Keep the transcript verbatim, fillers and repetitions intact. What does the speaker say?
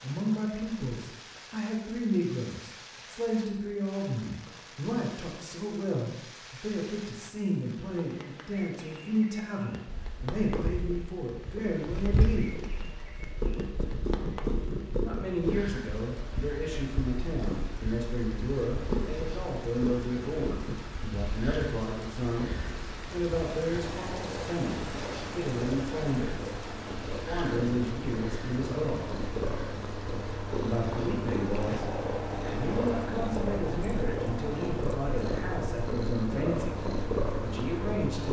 Among my pupils, I have three Negroes, slaves to three aldermen, who I have taught so well that they are fit to sing and play and dance in any tavern, and they have paid me for it very well indeed. Not many years ago, there issued from the town, in Esmeralda, a daughter nobly born, who got another prodigal son, and about various parts of Spain, Italy, and Flanders, wandering his years in his world. About Felipe was, he would not consummate his marriage until he provided a house after his own fancy, which he arranged to